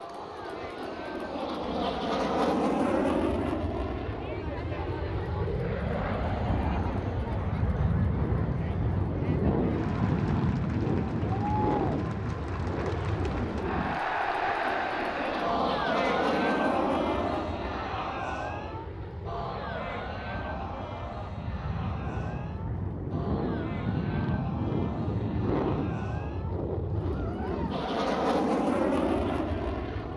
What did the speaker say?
(no speech)